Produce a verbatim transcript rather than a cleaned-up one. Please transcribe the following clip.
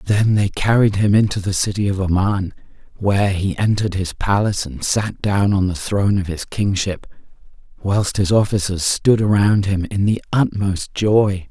Then they carried him into the city of Oman, where he entered his palace and sat down on the throne of his kingship, whilst his officers stood around him in the utmost joy.